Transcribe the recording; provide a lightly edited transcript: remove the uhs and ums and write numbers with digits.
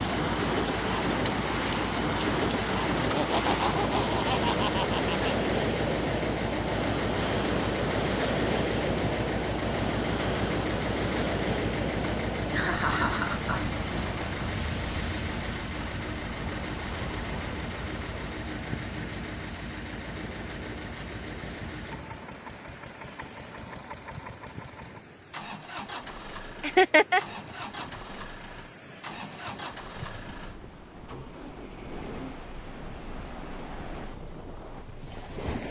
(no speech)